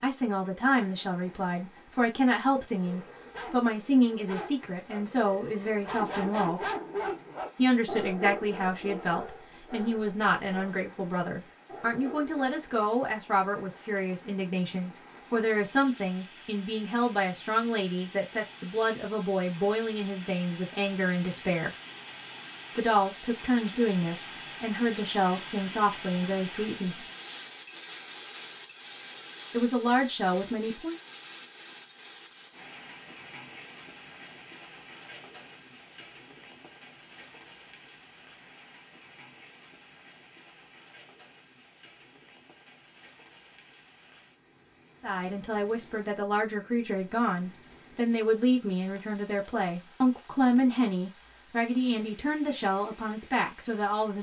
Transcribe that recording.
"I sing all the time," the shell replied, "for I cannot help singing; but my singing is a secret, and so is very soft and low." He understood exactly how she had felt, and he was not an ungrateful brother. "Aren't you going to let us go?" asked Robert with furious indignation, for there is something in being held by a strong lady that sets the blood of a boy boiling in his veins with anger and despair. The dolls took turns doing this, and heard the shell sing softly and very sweetly. It was a large shell with many points. Until I whispered that the larger creature had gone. Then they would leave me and return to their play. Uncle Clem and Henny, Raggedy Andy turned the shell upon its back so that all of the